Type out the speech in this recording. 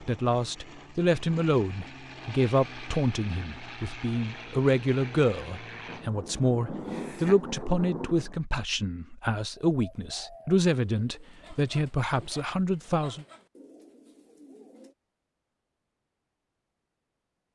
At last they left him alone and gave up taunting him with being a regular girl, and what's more, they looked upon it with compassion as a weakness. It was evident that he had perhaps 100,000